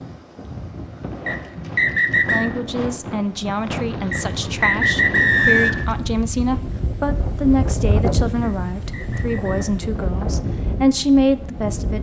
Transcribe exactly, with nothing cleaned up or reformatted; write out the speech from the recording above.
languages and geometry and such trash?" queried Aunt Jamesina. But the next day the children arrived, three boys and two girls, and she made the best of it